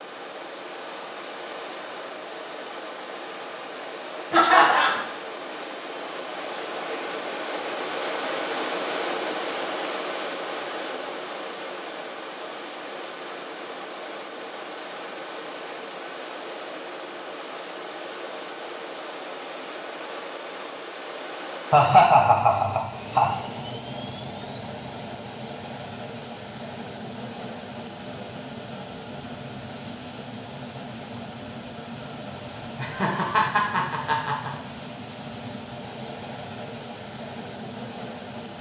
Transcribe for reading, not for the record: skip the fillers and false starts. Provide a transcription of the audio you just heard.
(no speech)